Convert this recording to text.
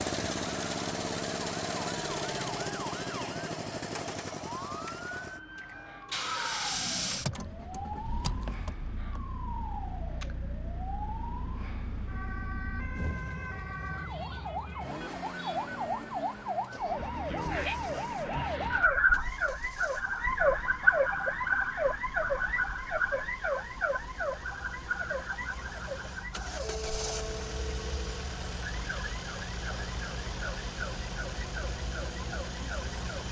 (no speech)